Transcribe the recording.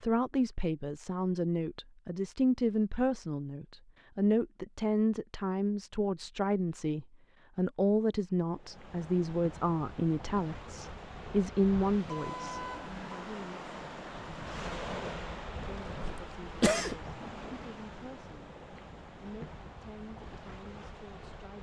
Throughout these papers sounds a note, a distinctive and personal note, a note that tends at times towards stridency, and all that is not, as these words are in italics, is in one voice.